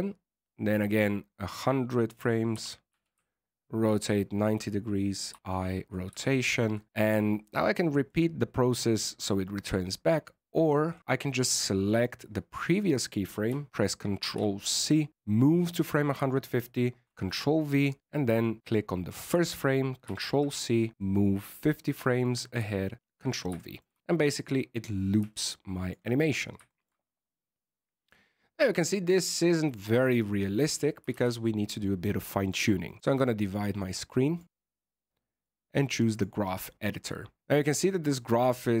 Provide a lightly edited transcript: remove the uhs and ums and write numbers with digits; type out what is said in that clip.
then again 100 frames, rotate 90 degrees, eye rotation. And now I can repeat the process so it returns back, or I can just select the previous keyframe, press Ctrl-C, move to frame 150, Ctrl-V, and then click on the first frame, Ctrl-C, move 50 frames ahead, Ctrl-V. And basically it loops my animation. Now you can see this isn't very realistic because we need to do a bit of fine-tuning. So I'm going to divide my screen and choose the graph editor. Now you can see that this graph